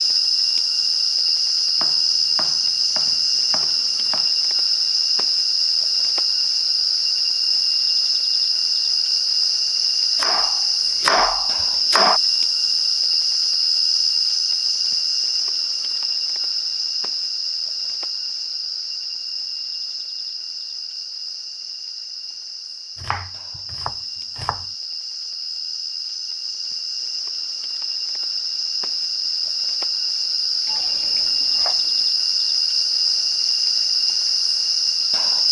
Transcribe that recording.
(no speech)